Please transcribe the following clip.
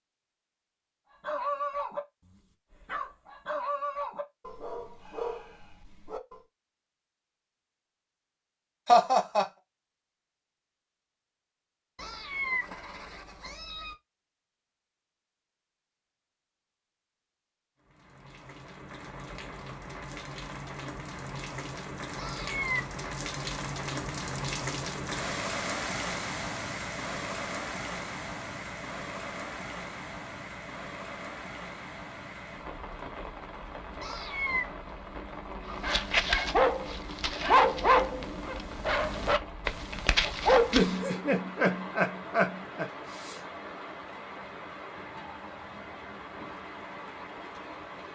(no speech)